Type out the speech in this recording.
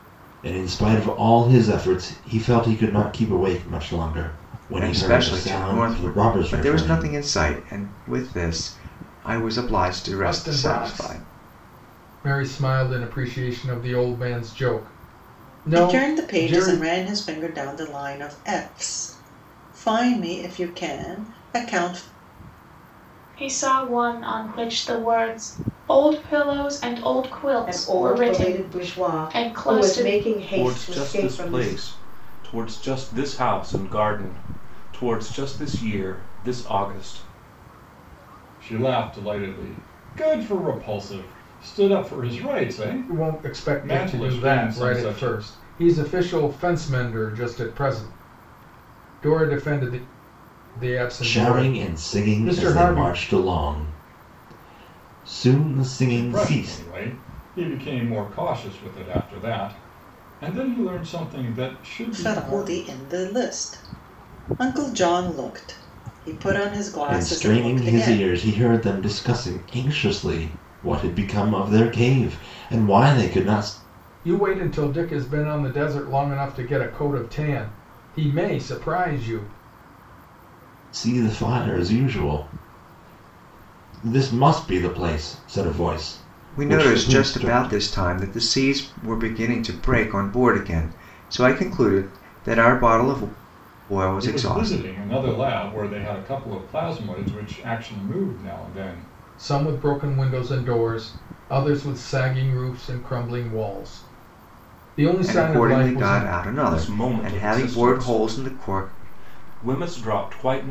And in spite of all his efforts, he felt he could not keep awake much longer when he heard the sound of the robbers' but there was nothing in sight, and with this, I was obliged to rest satisfied. Mary smiled in appreciation of the old man's joke. No, he turned the pages and ran his finger down the line of F's. Find me, if you can, account. He saw one on which the words "old pillows and old quilts" were written, and close to making haste towards just this place, towards just this house and garden, towards just this year, this August. She laughed delightedly. Good for Repulsive. Stood up for his rights, eh? You won't expect me to do that right at first. He's official fence mender just at present. Dora defended the absent. Shouting and singing as they marched along. Soon the singing ceased. Anyway, he became more cautious with it after that. And then he learned something that should be important. in the list. Uncle John looked. He put on his glasses and straining his ears, he heard them discussing anxiously what had become of their cave, and why they could not... You wait until Dick has been on the desert long enough to get a coat of tan. He may surprise you. See the fire as usual. This must be the place, said a voice. We noticed just about this time that the seas were beginning to break on board again, so I concluded that our bottle of oil was exhausted. Visiting another lab where they had a couple of plasmoids which actually moved now and then. Some with broken windows and doors, others with sagging roofs and crumbling walls. The only sign of life was got out another, and having bored holes in the cork, Wemyss dropped quite